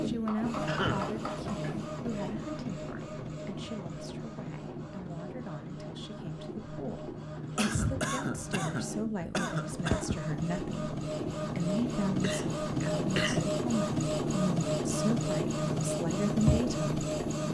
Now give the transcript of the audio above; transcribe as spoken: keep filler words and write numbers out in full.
She went out and watered the cucumber who had a hunting party, and she lost her way and wandered on until she came to the pool. She slipped downstairs so lightly that his master heard nothing, and then he found himself out in a beautiful night, so bright that it was lighter than daytime.